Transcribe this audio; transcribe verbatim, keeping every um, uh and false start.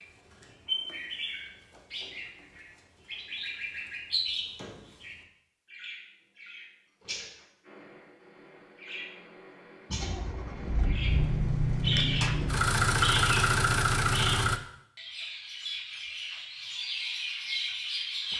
(no speech)